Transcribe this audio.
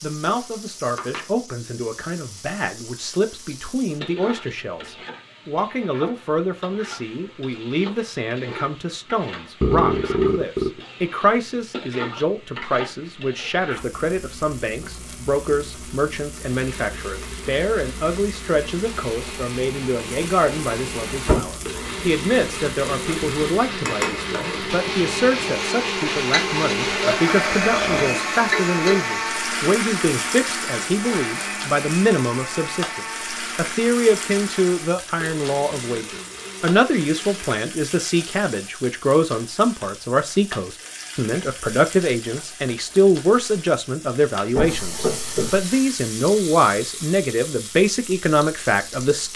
The mouth of the starfish opens into a kind of bag which slips between the oyster shells. Walking a little further from the sea, we leave the sand and come to stones, rocks, and cliffs. A crisis is a jolt to prices which shatters the credit of some banks, brokers, merchants, and manufacturers. Bare and ugly stretches of coast are made into a gay garden by this lovely flower. He admits that there are people who would like to buy these flowers, but he asserts that such people lack money because production goes faster than wages being fixed, as he believes, by the minimum of subsistence. A theory akin to the iron law of wages. Another useful plant is the sea cabbage, which grows on some parts of our seacoast, of productive agents, and a still worse adjustment of their valuations. But these in no wise negative the basic economic fact of the